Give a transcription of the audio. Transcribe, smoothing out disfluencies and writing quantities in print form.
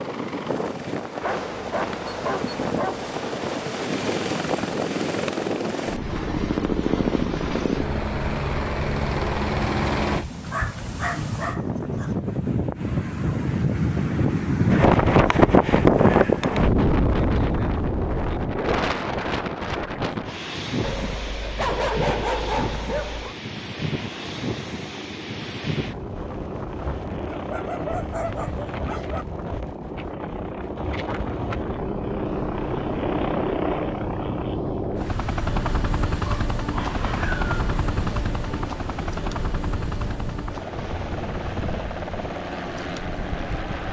(no speech)